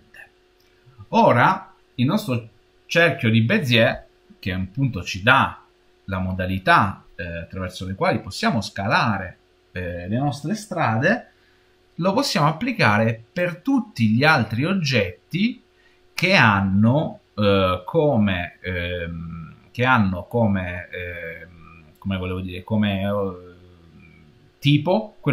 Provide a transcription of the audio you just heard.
Ora il nostro cerchio di Bézier, che appunto ci dà la modalità attraverso le quali possiamo scalare le nostre strade, lo possiamo applicare per tutti gli altri oggetti che hanno come tipo